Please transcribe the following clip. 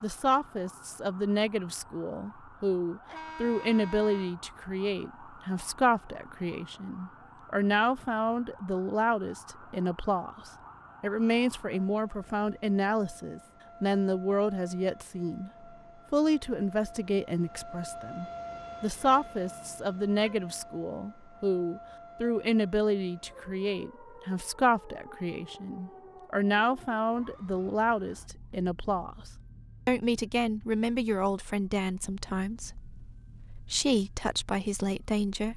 The sophists of the negative school, who, through inability to create, have scoffed at creation, are now found the loudest in applause. It remains for a more profound analysis than the world has yet seen, fully to investigate and express them. The sophists of the negative school, who, through inability to create, have scoffed at creation, are now found the loudest in applause. Don't meet again, remember your old friend Dan sometimes. She, touched by his late danger,